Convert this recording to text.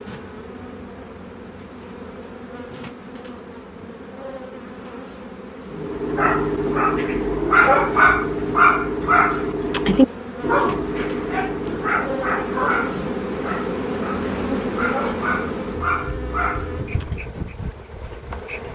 I think